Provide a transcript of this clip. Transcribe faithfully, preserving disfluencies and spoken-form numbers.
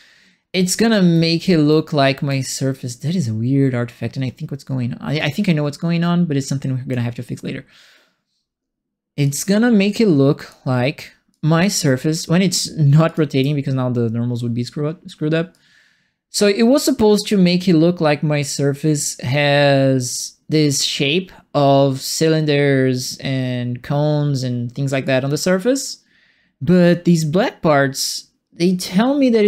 It's gonna make it look like my surface. That is a weird artifact, and I think what's going on. I, I think I know what's going on, but it's something we're gonna have to fix later. It's gonna make it look like my surface when it's not rotating, because now the normals would be screwed up, screwed up. So it was supposed to make it look like my surface has this shape of cylinders and cones and things like that on the surface. But these black parts, they tell me that